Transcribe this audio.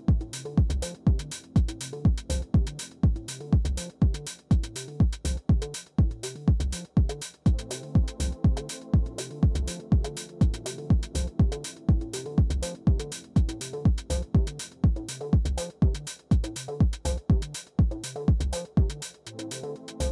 (no speech)